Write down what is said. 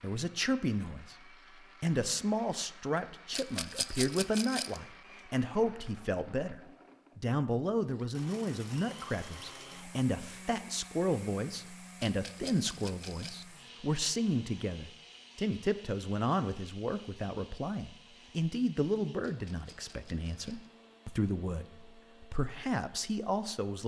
There was a chirping noise, and a small striped chipmunk appeared with a nightlight and hoped he felt better. Down below there was a noise of nutcrackers, and a fat squirrel voice and a thin squirrel voice were singing together. Timmy Tiptoes went on with his work without replying. Indeed, the little bird did not expect an answer. Through the wood, perhaps he also was